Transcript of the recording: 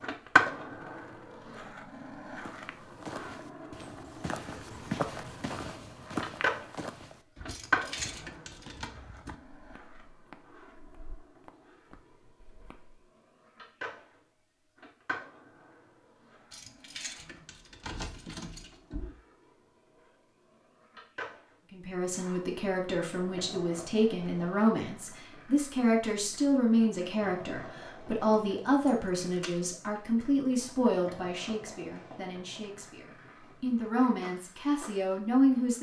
Comparison with the character from which it was taken in the romance, this character still remains a character, but all the other personages are completely spoiled by Shakespeare than in Shakespeare. In the romance, Cassio, knowing who's